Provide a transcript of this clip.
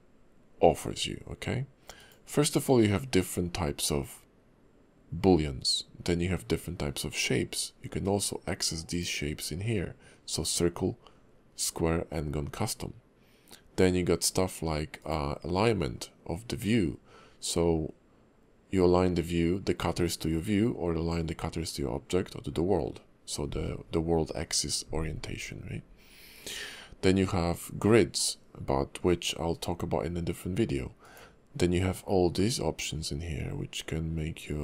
offers you, okay? First of all, you have different types of booleans. Then you have different types of shapes. You can also access these shapes in here. So circle, square, n-gon custom. Then you got stuff like alignment of the view. So you align the view, the cutters to your view, or align the cutters to your object or to the world. So the world axis orientation, right? Then you have grids, about which I'll talk about in a different video. Then you have all these options in here, which can make your